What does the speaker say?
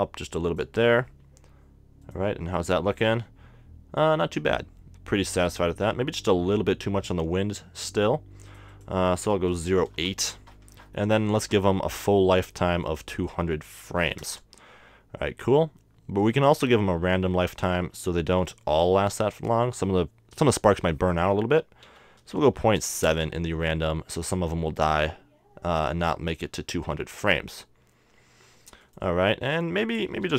up just a little bit there. All right, and how's that looking? Not too bad. Pretty satisfied with that. Maybe just a little bit too much on the wind still. So I'll go 0.8. And then let's give them a full lifetime of 200 frames. All right, cool. But we can also give them a random lifetime so they don't all last that long. Some of the sparks might burn out a little bit. So we'll go 0.7 in the random, so some of them will die and not make it to 200 frames. All right, and maybe just